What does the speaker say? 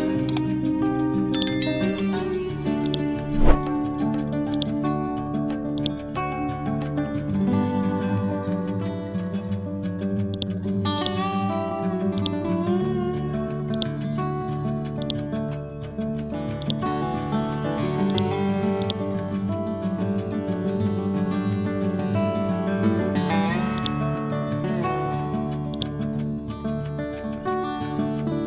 (no speech)